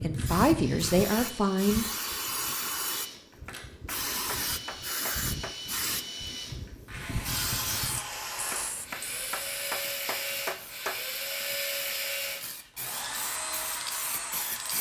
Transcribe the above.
In 5 years, they are fined